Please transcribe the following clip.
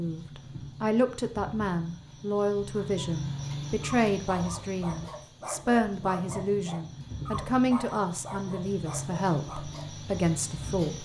I looked at that man, loyal to a vision, betrayed by his dream, spurned by his illusion, and coming to us unbelievers for help against a thought.